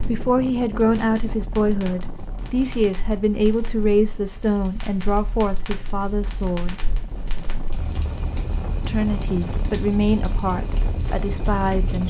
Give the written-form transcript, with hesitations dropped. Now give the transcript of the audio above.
Before he had grown out of his boyhood, Theseus had been able to raise the stone and draw forth his father's sword. Eternity but remain apart, a despised and